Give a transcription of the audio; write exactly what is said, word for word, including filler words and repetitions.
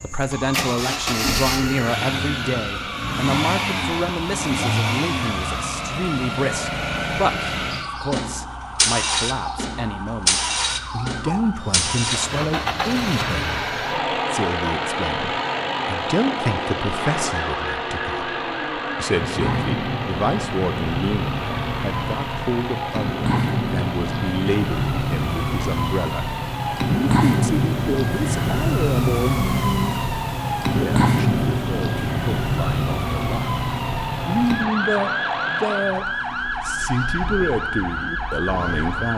The presidential election is drawing nearer every day, and the market for reminiscences of Lincoln is extremely brisk, but, of course, might collapse any moment. We don't want him to swallow anything, Sylvie explained. I don't think the professor would like to go, said Sylvie. The Vice Warden Loon had got hold of Unwin and was belaboring him with his umbrella. It's a little inspirable. The action referred to the coat line on the line. Reading the, the city directory, alarming